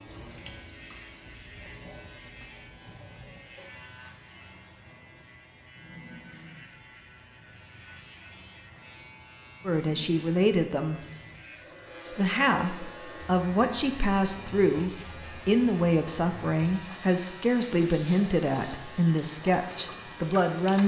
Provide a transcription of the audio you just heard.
As she related them. The half of what she passed through in the way of suffering has scarcely been hinted at in this sketch. The blood runs